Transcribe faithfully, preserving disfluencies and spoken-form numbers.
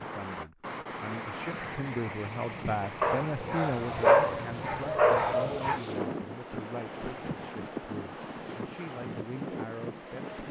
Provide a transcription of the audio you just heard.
surrendered, and the ship's timbers were held fast. Then Athena with the left hand thrust the one lady in, and with the right pushed the ship through, and she, like a winged arrow, sped